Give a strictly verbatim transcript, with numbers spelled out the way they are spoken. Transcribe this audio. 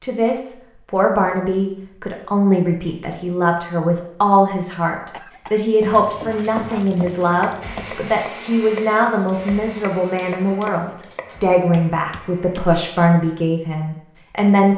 To this, poor Barnaby could only repeat that he loved her with all his heart, that he had hoped for nothing in his love, but that he was now the most miserable man in the world. Staggering back with the push Barnaby gave him, and then